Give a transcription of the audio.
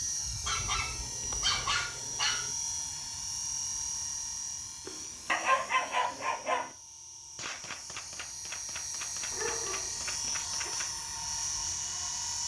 (no speech)